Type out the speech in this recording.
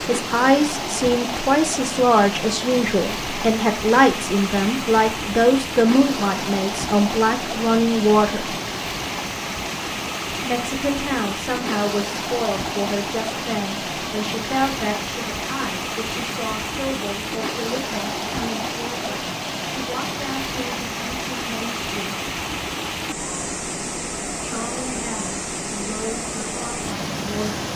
His eyes seemed twice as large as usual, and had lights in them like those the moonlight makes on black running water. Mexican Town somehow was spoiled for her just then, and she felt that she had eyes if she saw Silver or Felipe coming toward her. She walked down through the empty main street. Charlie Adams rode her farmhouse toward her.